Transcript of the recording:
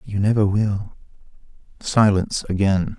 You never will. Silence again.